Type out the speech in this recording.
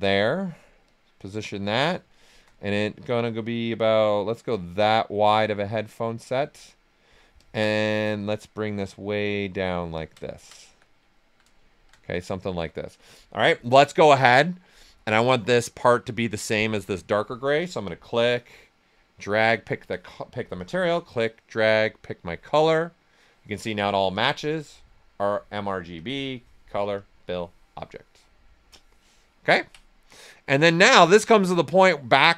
there. Position that. And it's going to be about, let's go that wide of a headphone set. And let's bring this way down like this. Okay, something like this. All right, let's go ahead. And I want this part to be the same as this darker gray. So I'm going to click, drag, pick the material, click, drag, pick my color. You can see now it all matches. Our MRGB, color, fill, object. Okay? And then now this comes to the point back